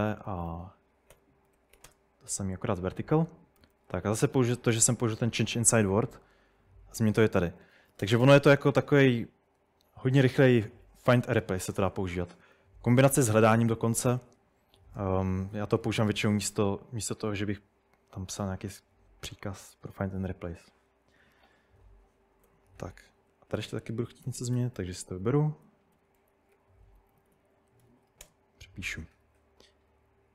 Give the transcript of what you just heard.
a to samý akorát vertical. Tak a zase použiju to, že jsem použil ten change inside word a změním to je tady. Takže ono je to jako takový hodně rychlej find a replace se to dá používat. Kombinace s hledáním dokonce. Já to používám většinou místo toho, že bych tam psal nějaký příkaz pro find and replace. Tak, a tady ještě taky budu chtít něco změnit, takže si to vyberu. Přepíšu.